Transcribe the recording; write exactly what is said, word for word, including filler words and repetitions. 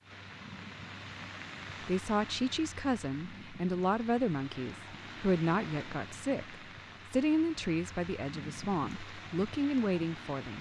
They saw Chi-Chi's cousin and a lot of other monkeys, who had not yet got sick, sitting in the trees by the edge of the swamp, looking and waiting for them.